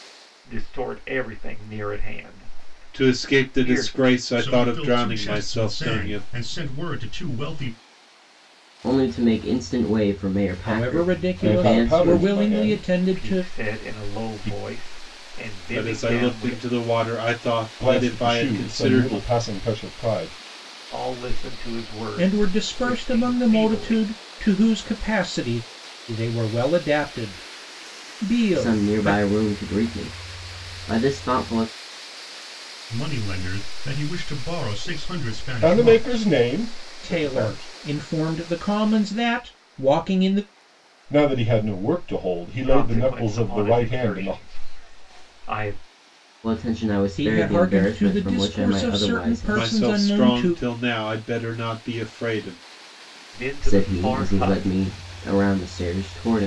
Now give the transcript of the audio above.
distort everything near at hand. To escape the disgrace, I thought of drowning myself, Sonia. And sent word to 2 wealthy... Only to make instant way for Mayor Packard. However ridiculous, were willingly attended to... He said in a low voice, and but as I looked into the water, I thought that if I had considered... a passing touch of pride. All listened to his words. And were dispersed among the multitude to whose capacity they were well adapted. Beale. Some nearby room to greet me. By this thoughtful... moneylenders that he wished to borrow 600 Spanish and the maker's name? Taylor informed the Commons that, walking in the... Now that he had no work to hold, he laid the knuckles of the right hand in the... Well, attention, I was spared the embarrassment from which I might otherwise have myself strong till now. I'd better not be afraid of... said he as he led me around the stairs toward him.